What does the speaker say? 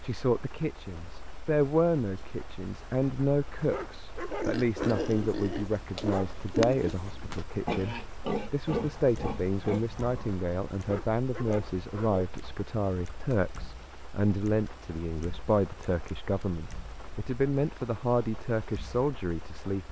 She sought the kitchens. There were no kitchens and no cooks, at least nothing that would be recognised today as a hospital kitchen. This was the state of things when Miss Nightingale and her band of nurses arrived at Scutari, Turks, and lent to the English by the Turkish government. It had been meant for the hardy Turkish soldiery to sleep